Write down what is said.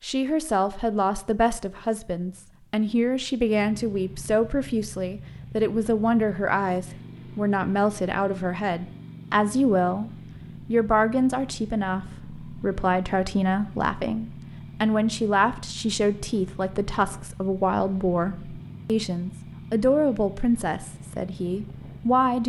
She herself had lost the best of husbands, and here she began to weep so profusely that it was a wonder her eyes were not melted out of her head. "As you will. Your bargains are cheap enough," replied Troutina, laughing, and when she laughed she showed teeth like the tusks of a wild boar. "Adorable princess," said he, "why do